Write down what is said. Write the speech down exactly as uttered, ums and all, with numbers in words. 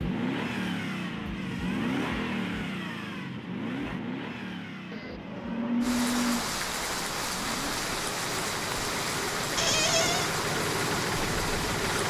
(no speech)